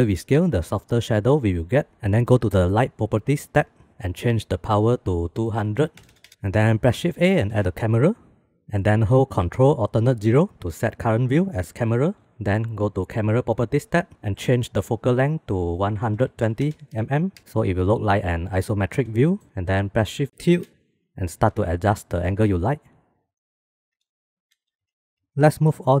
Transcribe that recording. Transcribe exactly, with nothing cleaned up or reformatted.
we scale, the softer shadow we will get, and then go to the light properties tab and change the power to two hundred, and then press shift A and add a camera, and then hold control alternate zero to set current view as camera. Then go to camera properties tab and change the focal length to one hundred twenty millimeters, so it will look like an isometric view, and then press shift tilt and start to adjust the angle you like. Let's move on